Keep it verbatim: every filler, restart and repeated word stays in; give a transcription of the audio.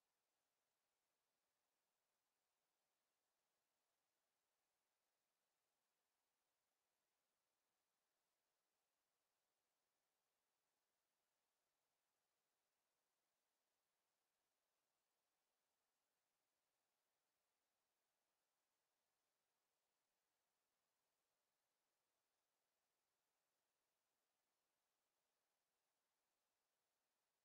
(no speech)